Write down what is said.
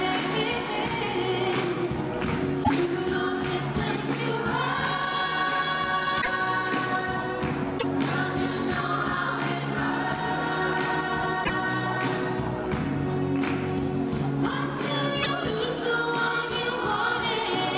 (no speech)